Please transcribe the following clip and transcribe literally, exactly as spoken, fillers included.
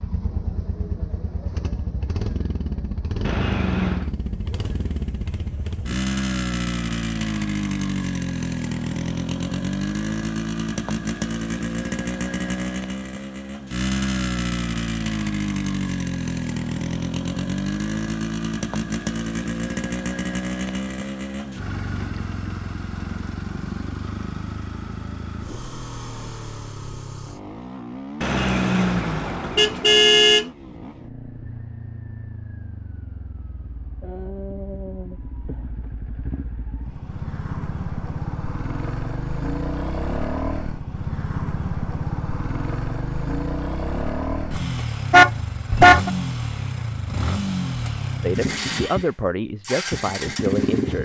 Later, the other party is justified in feeling injured.